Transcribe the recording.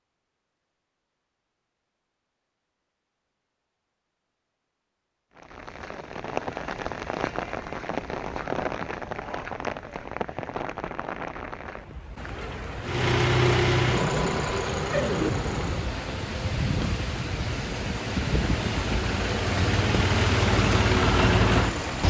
(no speech)